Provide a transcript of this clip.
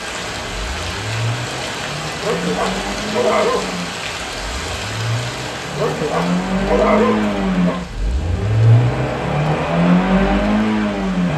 (no speech)